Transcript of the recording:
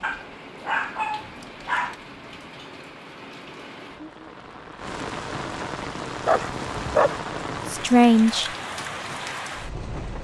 Strange.